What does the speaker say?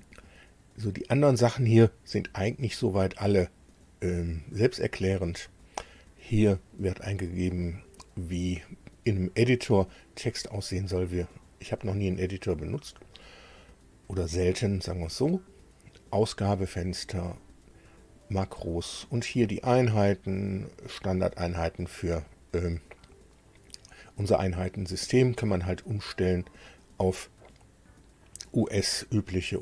So, die anderen Sachen hier sind eigentlich soweit alle selbsterklärend. Hier wird eingegeben, wie in einem Editor Text aussehen soll. Ich habe noch nie einen Editor benutzt. Oder selten, sagen wir es so. Ausgabefenster, Makros und hier die Einheiten, Standardeinheiten für unser Einheitensystem kann man halt umstellen auf US-übliche